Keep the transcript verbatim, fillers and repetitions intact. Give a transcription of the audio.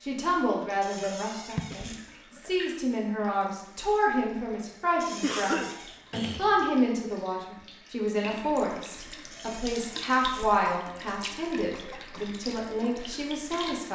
She tumbled rather than rushed at him, seized him in her arms, tore him from his frightened grasp, and flung him into the water. She was in a forest, a place half wild, half tended, until at length she was satisfied.